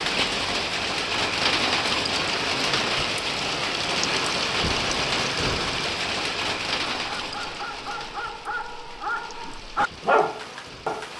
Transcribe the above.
(no speech)